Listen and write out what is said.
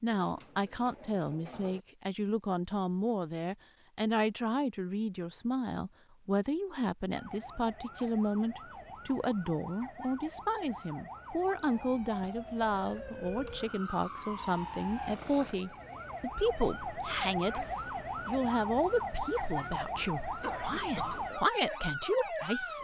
Now, I can't tell, Miss Lake, as you look on Tom Moore there, and I try to read your smile, whether you happen at this particular moment to adore or despise him. Poor uncle died of love, or chicken pox, or something, at 40. The people, hang it! You'll have all the people about you. Quiet, can't you? I